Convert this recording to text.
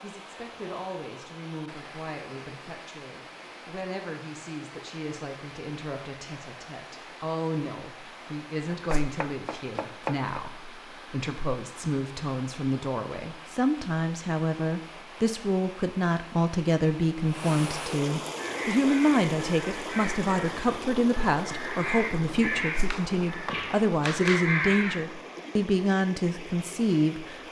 He's expected always to remove her quietly but effectually, whenever he sees that she is likely to interrupt a tete-a-tete. Oh no, he isn't going to live here now, interposed smooth tones from the doorway. Sometimes, however, this rule could not altogether be conformed to. The human mind, I take it, must have either comfort in the past or hope in the future, he continued. Otherwise it is in danger. He began to conceive